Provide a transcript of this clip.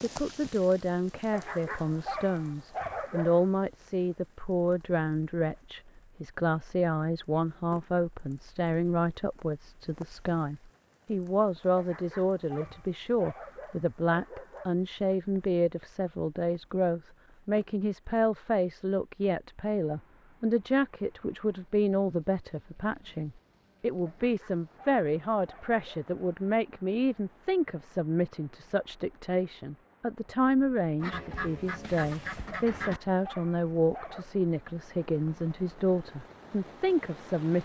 He put the door down carefully upon the stones, and all might see the poor drowned wretch, his glassy eyes, one half open, staring right upwards to the sky. He was rather disorderly, to be sure, with a black unshaven beard of several days' growth, making his pale face look yet paler, and a jacket which would have been all the better for patching. "It would be some very hard pressure that would make me even think of submitting to such dictation." At the time arranged, the previous day, they set out on their walk to see Nicholas Higgins and his daughter. "And think of submitting